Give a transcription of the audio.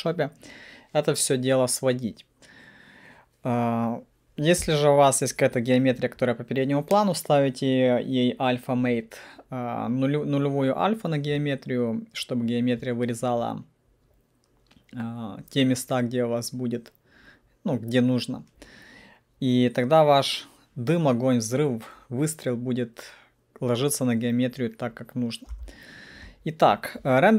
фотошопе это все дело сводить. Если же у вас есть какая-то геометрия, которая по переднему плану, ставите ей AlphaMate, нулевую альфа на геометрию, чтобы геометрия вырезала те места, где у вас будет, ну, где нужно. И тогда ваш дым, огонь, взрыв, выстрел будет ложиться на геометрию так, как нужно. Итак, рендер